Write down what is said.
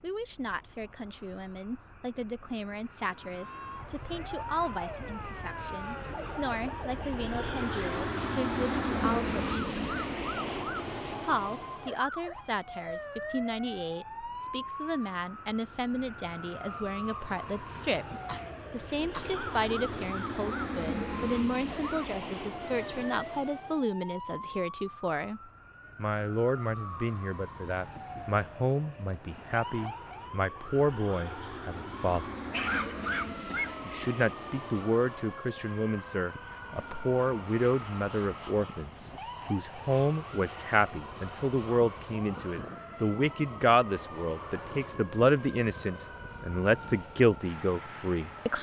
We wish not, fair countrywomen, like the declaimer and satirist, to paint you all vice and imperfection, nor, like the venal panegyrist, to exhibit you all virtue. Paul, the author of Satires, 1598, speaks of a man, an effeminate dandy, as wearing a partlet strip. The same stiff-bodied appearance holds good, but in more simple dresses the skirts were not quite as voluminous as heretofore. My lord might have been here but for that. My home might be happy. My poor boy have a father. You should not speak the word to a Christian woman, sir, a poor widowed mother of orphans, whose home was happy until the world came into it, the wicked, godless world that takes the blood of the innocent and lets the guilty go free. The